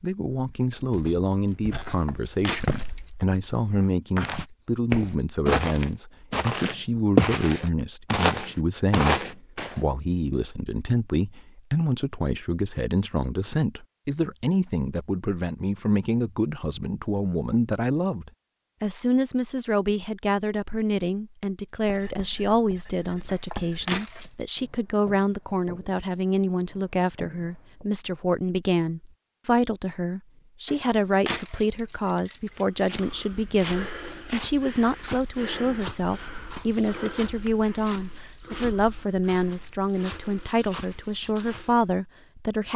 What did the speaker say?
They were walking slowly along in deep conversation, and I saw her making little movements of her hands, as if she were very earnest in what she was saying, while he listened intently, and once or twice shook his head in strong dissent. "Is there anything that would prevent me from making a good husband to a woman that I loved?" As soon as Mrs. Roby had gathered up her knitting, and declared, as she always did on such occasions, that she could go round the corner without having anyone to look after her, Mr. Wharton began. Vital to her, she had a right to plead her cause before judgment should be given, and she was not slow to assure herself, even as this interview went on, that her love for the man was strong enough to entitle her to assure her father that her